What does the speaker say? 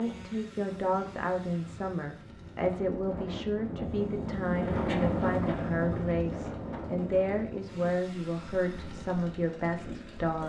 Don't take your dogs out in summer, as it will be sure to be the time when you find a hard race, and there is where you will hurt some of your best dogs.